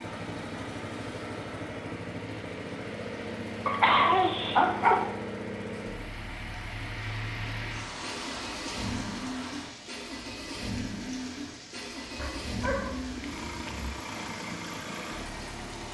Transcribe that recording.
(no speech)